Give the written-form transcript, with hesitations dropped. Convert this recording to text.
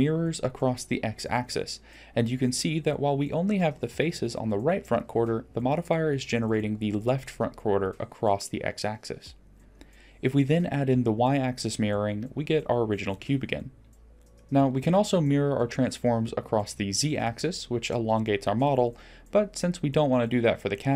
mirrors across the x-axis, and you can see that while we only have the faces on the right front quarter, the modifier is generating the left front quarter across the x-axis. If we then add in the y-axis mirroring, we get our original cube again. Now we can also mirror our transforms across the z-axis, which elongates our model, but since we don't want to do that for the cat